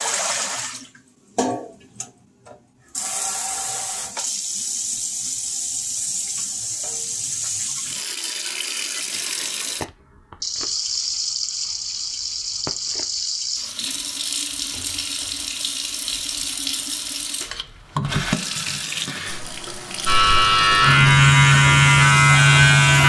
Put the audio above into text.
(no speech)